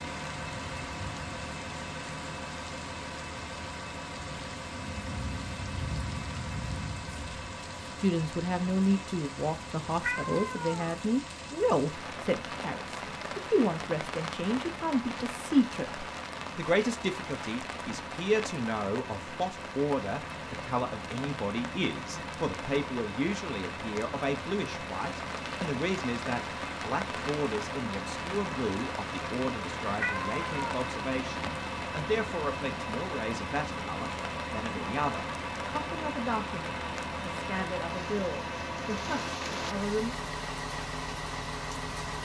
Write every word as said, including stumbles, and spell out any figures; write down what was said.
Students would have no need to walk to the hospitals if they had me. No, said Harris. If you want rest and change, it can't be a sea trip. The greatest difficulty is here to know of what order the colour of anybody is, for the people will usually appear of a bluish white, and the reason is that black borders in the obscure blue of the order described in the eighteenth observation, and therefore reflects more rays of that colour than of any other. Copy of a document, the standard of a bill, the trust of a room.